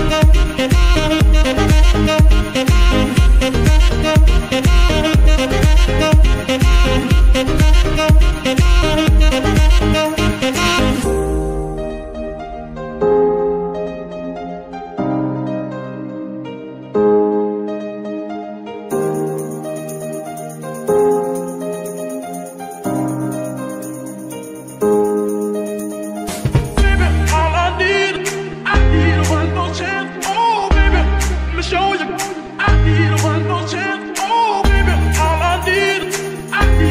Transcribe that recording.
(no speech)